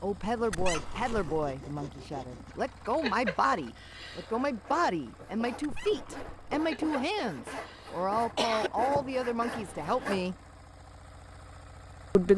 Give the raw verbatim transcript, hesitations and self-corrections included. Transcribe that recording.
Oh, peddler boy, peddler boy, the monkey shouted. Let go my body. Let go my body, and my two feet, and my two hands, or I'll call all the other monkeys to help me.